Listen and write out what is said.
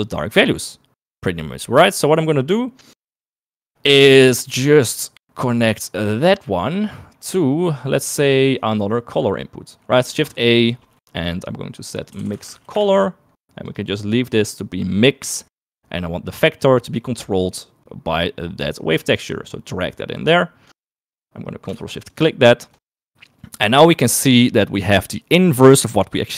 dark values, pretty much, right? So what I'm going to do is just connect that one to, let's say, another color input, right? Shift A, and I'm going to set mix color, and we can just leave this to be mix, and I want the vector to be controlled by that wave texture. So drag that in there. I'm going to Ctrl-Shift-click that. And now we can see that we have the inverse of what we actually